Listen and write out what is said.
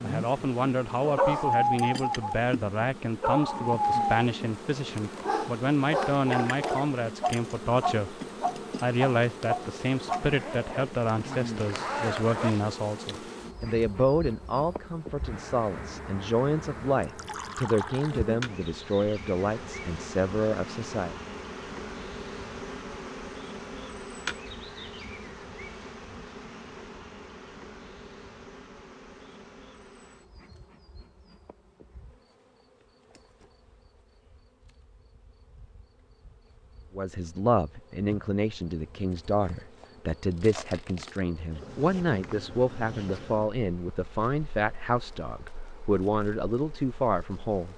I had often wondered how our people had been able to bear the rack and thumbscrew of the Spanish Inquisition, but when my turn and my comrades came for torture, I realized that the same spirit that helped our ancestors was working in us also. And they abode in all comfort and solace and joyance of life, till there came to them the destroyer of delights and severer of society. Was his love and inclination to the king's daughter, that to this had constrained him. One night this wolf happened to fall in with a fine fat house dog, who had wandered a little too far from home.